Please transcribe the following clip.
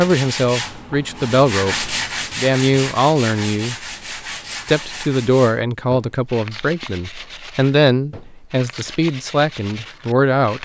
covered himself, reached the bell rope. Damn you, I'll learn you. Stepped to the door and called a couple of brakemen. And then, as the speed slackened, roared out,